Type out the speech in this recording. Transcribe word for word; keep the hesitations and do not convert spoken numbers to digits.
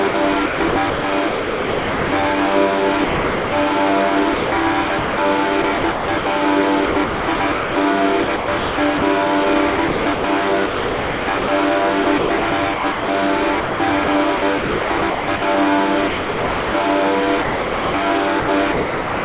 (no speech)